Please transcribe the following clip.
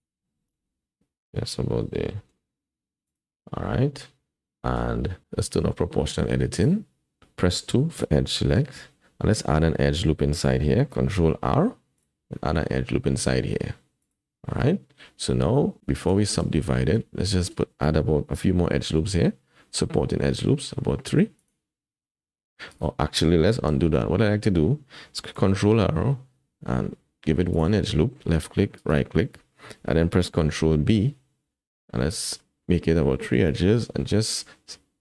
Yes, about there. All right. And let's turn off proportional editing. Press 2 for edge select. And let's add an edge loop inside here. Control R and add an edge loop inside here. All right. So now, before we subdivide it, let's just add about a few more edge loops here. Supporting edge loops, about 3. Or actually, let's undo that. What I like to do is Control arrow and give it one edge loop, left click, right click, and then press Control B. And let's make it about 3 edges and just